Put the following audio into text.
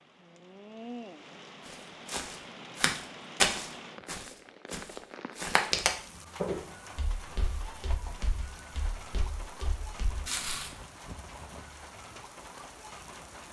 (no speech)